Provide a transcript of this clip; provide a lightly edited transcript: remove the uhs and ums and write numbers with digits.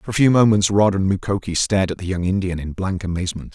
For a few moments, Rod and Mukoki stared at the young Indian in blank amazement.